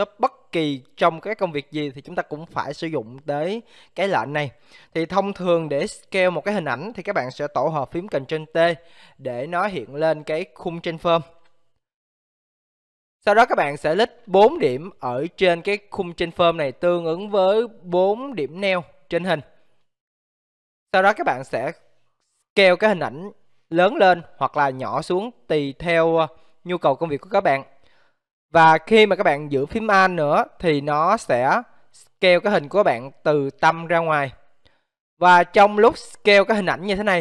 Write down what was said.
bất kỳ trong cái công việc gì thì chúng ta cũng phải sử dụng tới cái lệnh này. Thì thông thường để scale một cái hình ảnh thì các bạn sẽ tổ hợp phím Ctrl+T để nó hiện lên cái khung trên form. Sau đó các bạn sẽ list 4 điểm ở trên cái khung trên form này tương ứng với 4 điểm neo trên hình. Sau đó các bạn sẽ scale cái hình ảnh lớn lên hoặc là nhỏ xuống tùy theo nhu cầu công việc của các bạn. Và khi mà các bạn giữ phím Alt nữa thì nó sẽ scale cái hình của các bạn từ tâm ra ngoài. Và trong lúc scale cái hình ảnh như thế này